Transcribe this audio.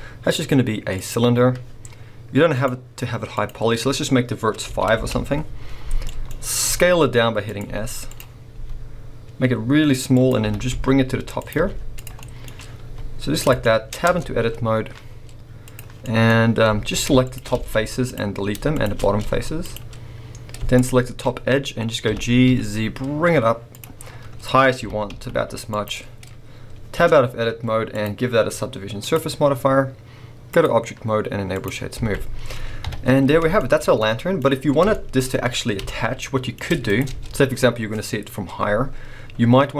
That's just going to be a cylinder. You don't have to have it high poly, so let's just make the verts 5 or something. Scale it down by hitting S. Make it really small and then just bring it to the top here. So just like that, tab into edit mode and just select the top faces and delete them and the bottom faces. Then select the top edge and just go G, Z, bring it up as high as you want, it's about this much. Tab out of edit mode and give that a subdivision surface modifier. Go to object mode and enable shade smooth. And there we have it, that's our lantern. But if you wanted this to actually attach, what you could do, say for example you're going to see it from higher, you might want